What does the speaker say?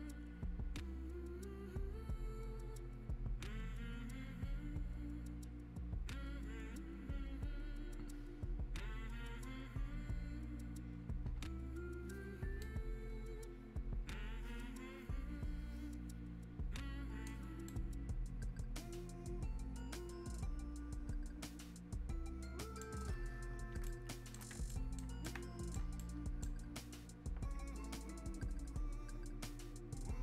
(no speech)